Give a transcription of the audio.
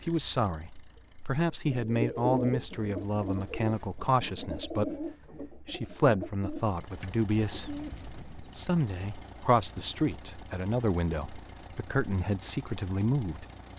He was sorry. Perhaps he had made all the mystery of love a mechanical cautiousness, but she fled from the thought with a dubious "Some day." Across the street, at another window, the curtain had secretively moved.